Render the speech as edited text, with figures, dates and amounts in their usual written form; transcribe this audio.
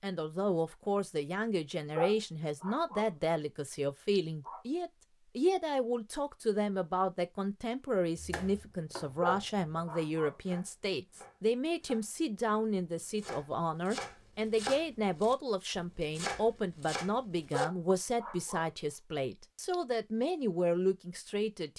And although, of course, the younger generation has not that delicacy of feeling, yet I will talk to them about the contemporary significance of Russia among the European states. They made him sit down in the seat of honor, and again a bottle of champagne, opened but not begun, was set beside his plate, so that many were looking straight at